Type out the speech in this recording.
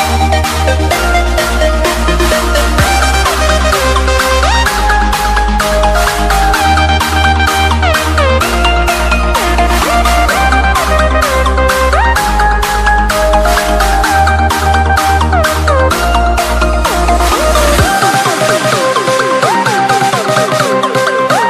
(no speech)